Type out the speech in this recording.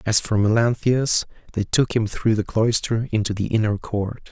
As for Melanthius, they took him through the cloister into the inner court.